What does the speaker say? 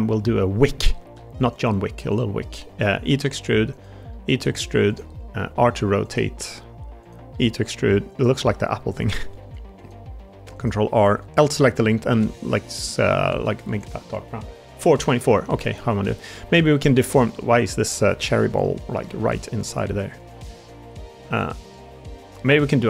We'll do a wick, not John Wick, a little wick. E to extrude, R to rotate, E to extrude. It looks like the Apple thing. Control R, L to select the link, and like make that dark brown. 424. Okay, how am I doing? Maybe we can deform. Why is this cherry ball like right inside of there? Maybe we can do